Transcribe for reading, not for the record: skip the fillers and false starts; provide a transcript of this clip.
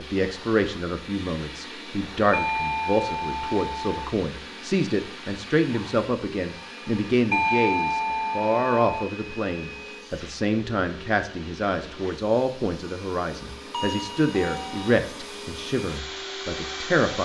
At the expiration of a few moments, he darted convulsively toward the silver coin, seized it, and straightened himself up again, and began to gaze far off over the plain, at the same time casting his eyes towards all points of the horizon. As he stood there, erect and shivering, like a terrified